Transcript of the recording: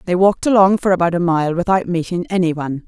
They walked along for about a mile without meeting anyone.